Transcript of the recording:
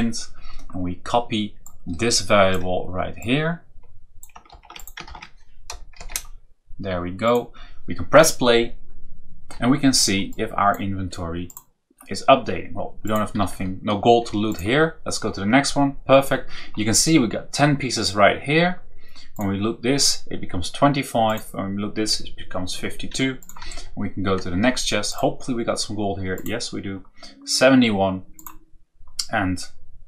and we copy this variable right here. There we go. We can press play and we can see if our inventory is updating. Well, we don't have no gold to loot here. Let's go to the next one. Perfect. You can see we got 10 pieces right here. When we loot this, it becomes 25. When we loot this, it becomes 52. We can go to the next chest. Hopefully we got some gold here. Yes, we do. 71. And